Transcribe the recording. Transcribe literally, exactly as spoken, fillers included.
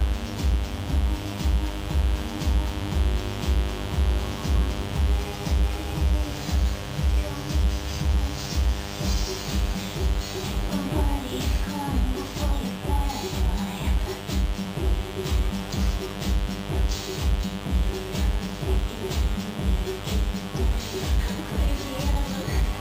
(no speech)